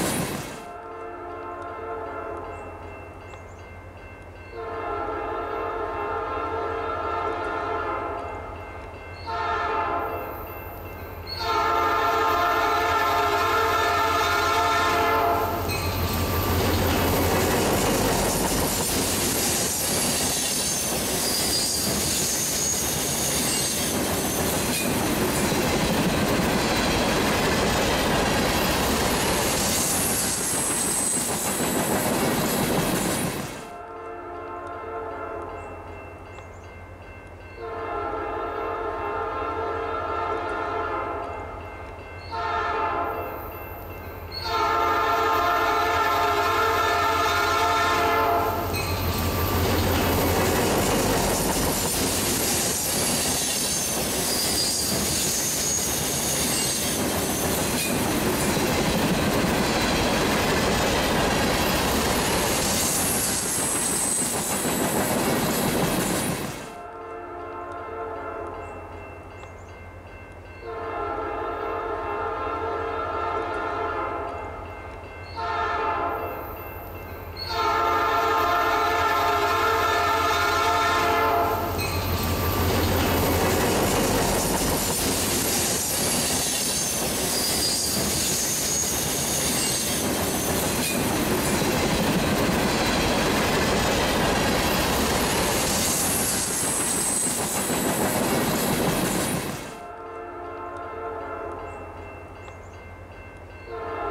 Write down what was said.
(no speech)